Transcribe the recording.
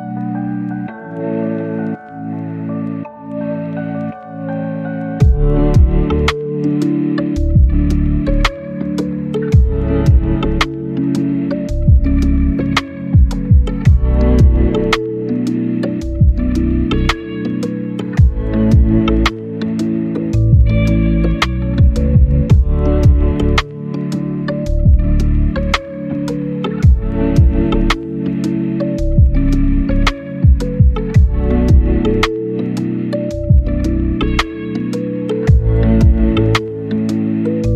(no speech)